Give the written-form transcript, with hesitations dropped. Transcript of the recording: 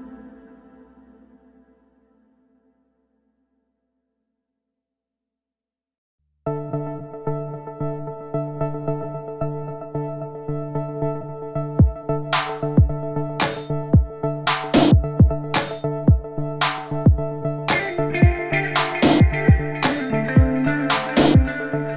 (no speech)